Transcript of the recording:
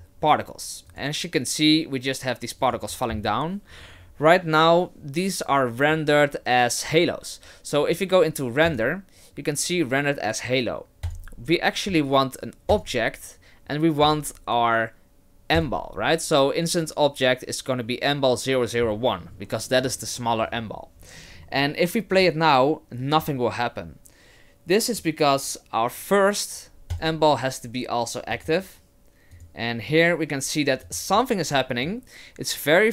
particles. As you can see, we just have these particles falling down. Right now, these are rendered as halos. So if you go into render, you can see rendered as halo. We actually want an object and we want our M-ball, right? So instance object is going to be M-ball 001 because that is the smaller M-ball. And if we play it now, nothing will happen. This is because our first M-ball has to be also active. And here we can see that something is happening. It's very